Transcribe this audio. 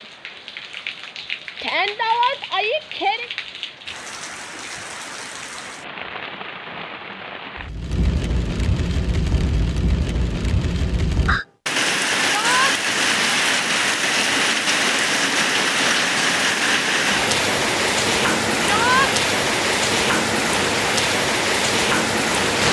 $10? Are you kidding?